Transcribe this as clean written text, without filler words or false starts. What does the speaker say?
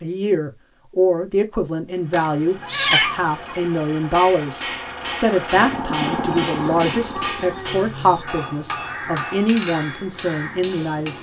a year, or the equivalent in value of $500,000, said at that time to be the largest export hop business of any one concern in the United States.